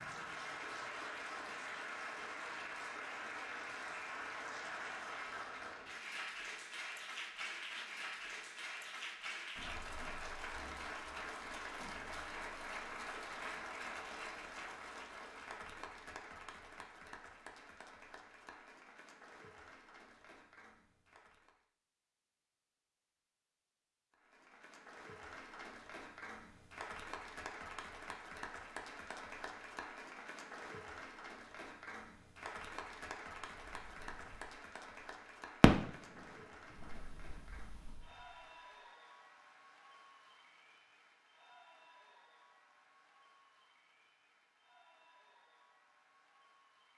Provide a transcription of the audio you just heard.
(no speech)